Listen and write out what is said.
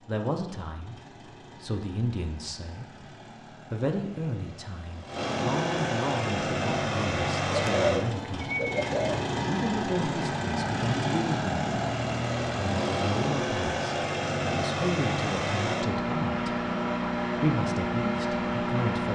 There was a time, so the Indians say, a very early time, long before America, even before Christians began to live there, when the lower place was holding to a connected heart. We must at least account for